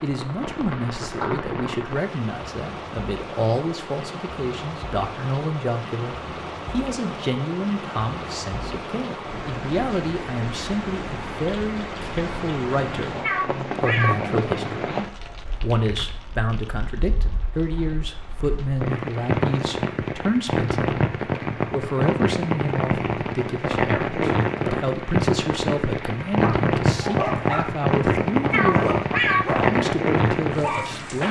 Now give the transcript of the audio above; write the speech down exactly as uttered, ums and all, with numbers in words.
It is much more necessary that we should recognize that, amid all his falsifications, doctrinal and jocular, he has a genuine comic sense of care. In reality, I am simply a very careful writer of natural history. One is bound to contradict him. Courtiers, footmen, lackeys, turnspits were forever sending him off on ridiculous errands, while the princess herself had commanded him to seek a half hour through the river, almost to bring Matilda a splendid